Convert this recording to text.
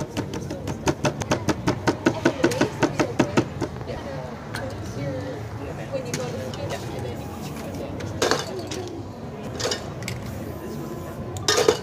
(no speech)